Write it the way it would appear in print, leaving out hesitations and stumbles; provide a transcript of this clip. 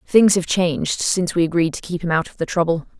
Things have changed since we agreed to keep him out of the trouble.